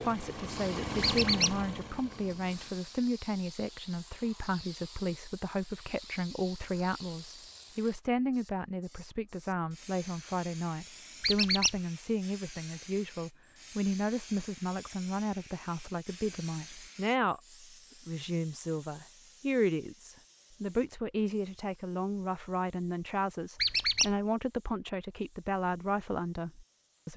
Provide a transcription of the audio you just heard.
Suffice it to say that this evening Morringer promptly arranged for the simultaneous action of 3 parties of police with the hope of capturing all 3 outlaws. He was standing about near the Prospectors Arms late on Friday night, doing nothing and seeing everything as usual, when he noticed Mrs. Mullockson run out of the house like a bedlamite. "Now," resumed Silver, "here it is." The boots were easier to take a long, rough ride in than trousers, and I wanted the poncho to keep the Ballard rifle under.